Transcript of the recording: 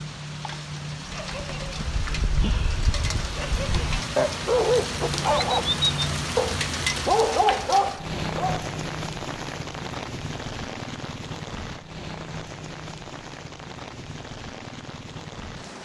(no speech)